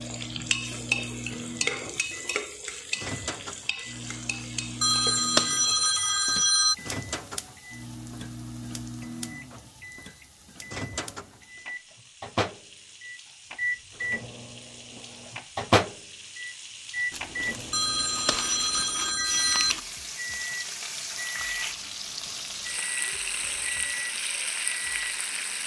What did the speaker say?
(no speech)